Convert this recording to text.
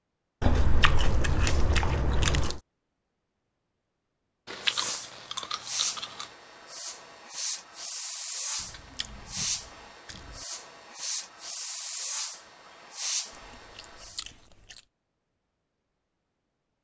(no speech)